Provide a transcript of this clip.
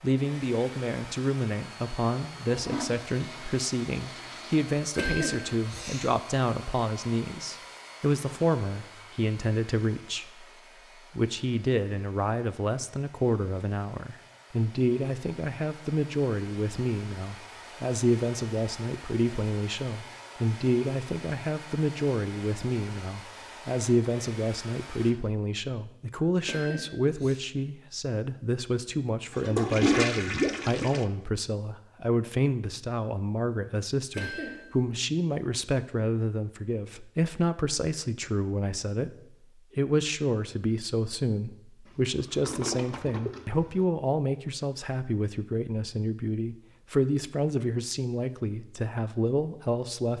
leaving the old mare to ruminate upon this eccentric proceeding. He advanced a pace or two and dropped down upon his knees. It was the former he intended to reach, which he did in a ride of less than a quarter of an hour. Indeed, I think I have the majority with me now, as the events of last night pretty plainly show. Indeed, I think I have the majority with me now, as the events of last night pretty plainly show. The cool assurance with which she said this was too much for Enderby's gravity. I own, Priscilla, I would fain bestow on Margaret a sister, whom she might respect rather than forgive. If not precisely true when I said it, it was sure to be so soon, which is just the same thing. I hope you will all make yourselves happy with your greatness and your beauty, for these friends of yours seem likely to have little else left